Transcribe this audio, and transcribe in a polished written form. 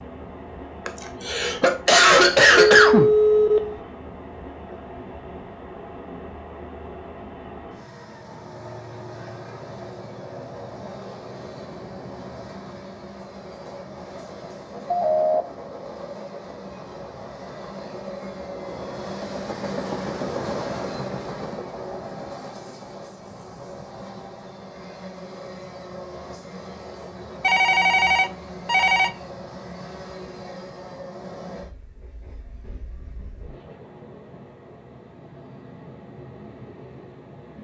(no speech)